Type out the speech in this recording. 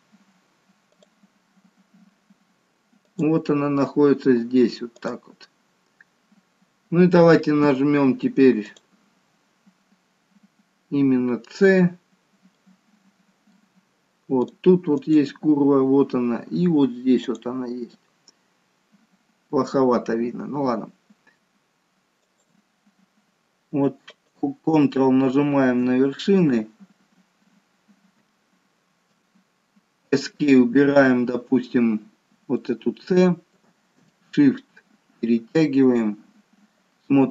Вот она находится здесь, вот так вот. Ну и давайте нажмем теперь именно C. Вот тут вот есть курва, вот она. И вот здесь вот она есть. Плоховато видно, ну ладно. Вот Ctrl нажимаем на вершины. SK убираем, допустим, вот эту C. Shift перетягиваем.